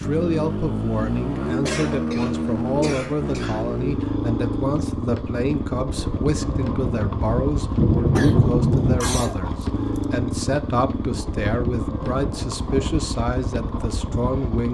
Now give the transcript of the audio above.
shrill yelp of warning answered at once from all over the colony, and at once the playing cubs, whisked into their burrows, were moved close to their mothers, and set up to stare with bright suspicious eyes at the strong wings